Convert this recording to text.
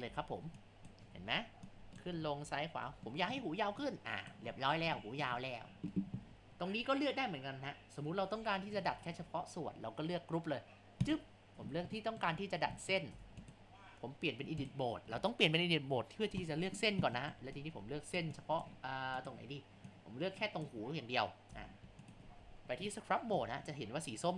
เลยครับผมเห็นไหมขึ้นลงซ้ายขวาผมอยากให้หูยาวขึ้นเรียบร้อยแล้วหูยาวแล้วตรงนี้ก็เลือกได้เหมือนกันฮะสมมุติเราต้องการที่จะดัดแค่เฉพาะส่วนเราก็เลือกกรุ๊ปเลยจึ๊บผมเลือกที่ต้องการที่จะดัดเส้นผมเปลี่ยนเป็น edit mode เราต้องเปลี่ยนเป็น edit mode เพื่อที่จะเลือกเส้นก่อนนะแล้วทีนี้ผมเลือกเส้นเฉพาะตรงไหนดีผมเลือกแค่ตรงหูอย่างเดียวไปที่ scrub mode นะจะเห็นว่าสีส้ม